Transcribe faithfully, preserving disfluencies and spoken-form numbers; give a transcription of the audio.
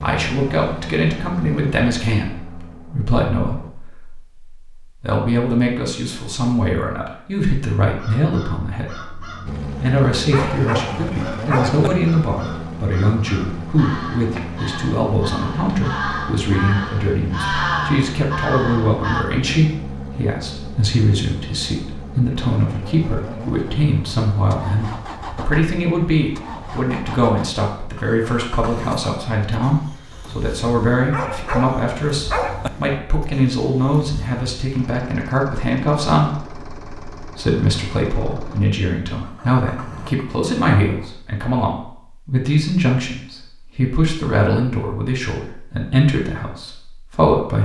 "Aisha will go to get into company with them as can," replied Noah. "They'll be able to make us useful some way or another." "You've hit the right nail upon the head, and are as safe here as you could be. There is nobody in the bar but a young Jew, who, with his two elbows on the counter, was reading a dirty newspaper. She's kept tolerably well under, ain't she?" he asked, as he resumed his seat, in the tone of a keeper who had tamed some wild animal. "A pretty thing it would be, wouldn't it, to go and stop at the very first public house outside town, so that Sowerberry, if he come up after us, might poke in his old nose and have us taken back in a cart with handcuffs on?" said Mister Claypole in a jeering tone. "Now then, keep close at my heels, and come along." With these injunctions, he pushed the rattling door with his shoulder and entered the house, followed by